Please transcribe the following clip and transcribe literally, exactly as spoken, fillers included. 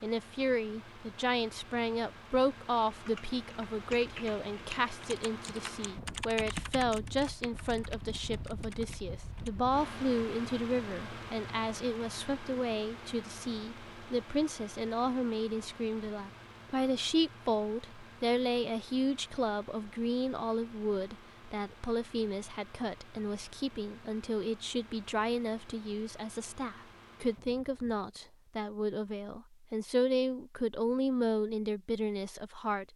In a fury, the giant sprang up, broke off the peak of a great hill and cast it into the sea, where it fell just in front of the ship of Odysseus. The ball flew into the river, and as it was swept away to the sea, the princess and all her maidens screamed aloud. By the sheepfold there lay a huge club of green olive wood that Polyphemus had cut and was keeping until it should be dry enough to use as a staff. Could think of naught that would avail, and so they could only moan in their bitterness of heart